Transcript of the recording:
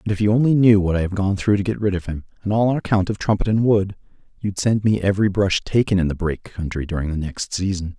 And if you only knew what I have gone through to get rid of him, and all on account of Trumpetin' Wood, you'd send me every brush taken in the Brake country during the next season.